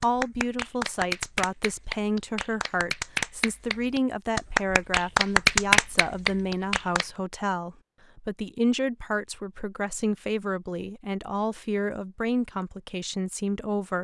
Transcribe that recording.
All beautiful sights brought this pang to her heart since the reading of that paragraph on the piazza of the Mena House Hotel. But the injured parts were progressing favorably, and all fear of brain complications seemed over.